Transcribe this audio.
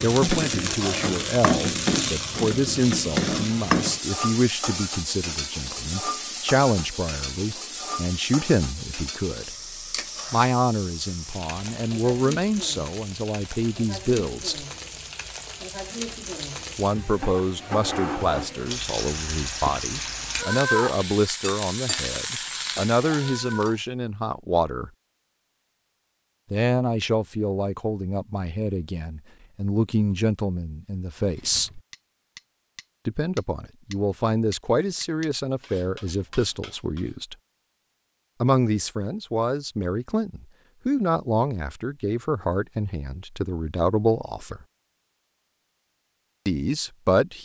There were plenty to assure L that for this insult he must, if he wished to be considered a gentleman, challenge Brierly, and shoot him if he could. My honor is in pawn, and will remain so until I pay these bills. One proposed mustard plasters all over his body, another a blister on the head, another his immersion in hot water. Then I shall feel like holding up my head again and looking gentlemen in the face. Depend upon it, you will find this quite as serious an affair as if pistols were used. Among these friends was Mary Clinton, who not long after gave her heart and hand to the redoubtable author. But